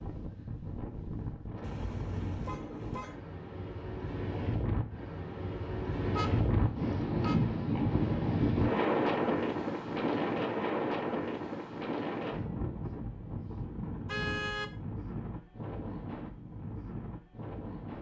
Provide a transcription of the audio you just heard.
(no speech)